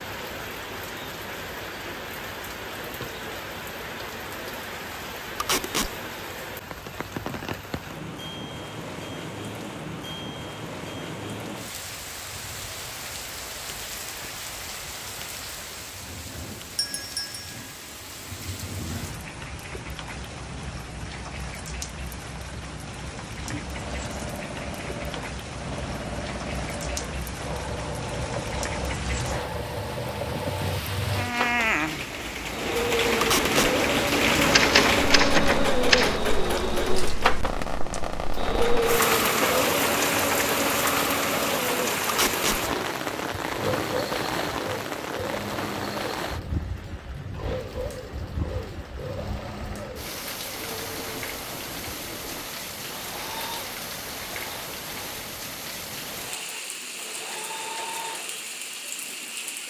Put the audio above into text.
(no speech)